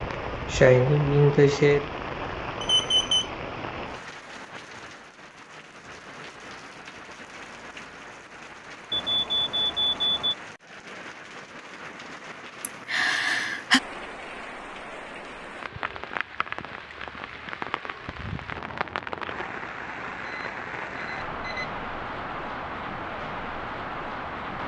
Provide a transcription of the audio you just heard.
shining in the shade.